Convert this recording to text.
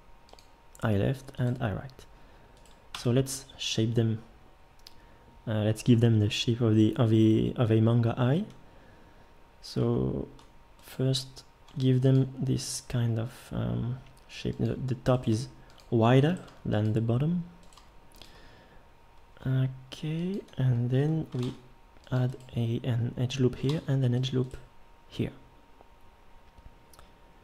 I left and I right. So let's shape them. Let's give them the shape of a manga eye. So first give them this kind of shape. The top is wider than the bottom. Okay, and then we add an edge loop here and an edge loop here.